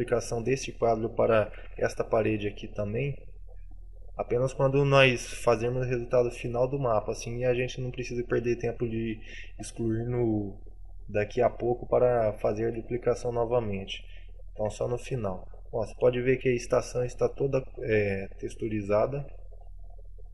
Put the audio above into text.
aplicação deste quadro para esta parede aqui também, apenas quando nós fazermos o resultado final do mapa. Assim a gente não precisa perder tempo de excluir daqui a pouco para fazer a duplicação novamente. Então só no final. Ó, você pode ver que a estação está toda texturizada.